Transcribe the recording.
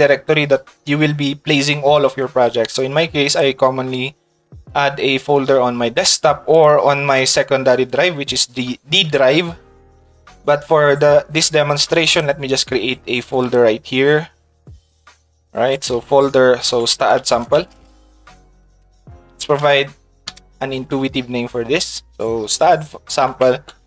directory that you will be placing all of your projects. So in my case, I commonly add a folder on my desktop or on my secondary drive, which is the D drive. But for this demonstration, let me just create a folder right here. Alright, so folder, so add sample. Let's provide an intuitive name for this. So add sample.